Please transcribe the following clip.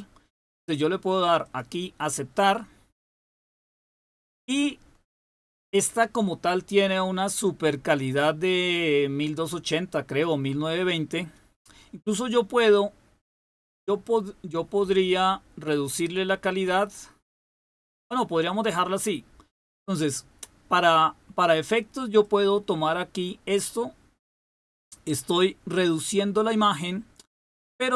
Entonces yo le puedo dar aquí aceptar. Y esta como tal tiene una super calidad de 1280, creo, 1920. Incluso yo podría reducirle la calidad. Bueno, podríamos dejarla así. Entonces, para efectos yo puedo tomar aquí esto. Estoy reduciendo la imagen, pero